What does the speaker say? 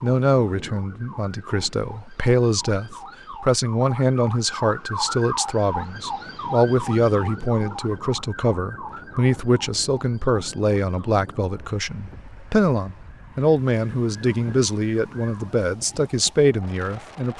"No, no," returned Monte Cristo, pale as death, pressing one hand on his heart to still its throbbings, while with the other he pointed to a crystal cover, beneath which a silken purse lay on a black velvet cushion. "Penelon!" An old man who was digging busily at one of the beds stuck his spade in the earth and